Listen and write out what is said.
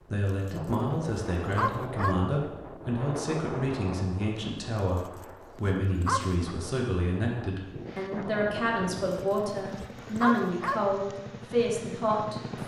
They elected Miles as their Grand High Commander and held secret meetings in the ancient tower, where many histories were soberly enacted. And there are cabins full of water, numbingly cold, fiercely hot,